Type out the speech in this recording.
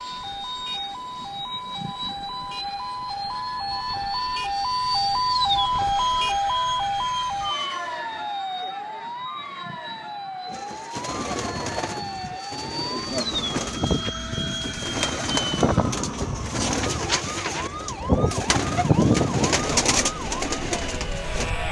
(no speech)